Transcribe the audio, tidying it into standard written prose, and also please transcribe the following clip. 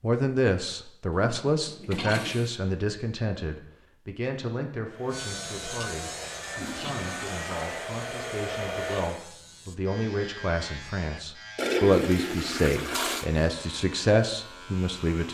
More than this, the restless, the factious, and the discontented began to link their fortunes to a party whose terms would involve confiscation of the wealth of the only rich class in France. Will at least be safe, and as to success, we must leave it to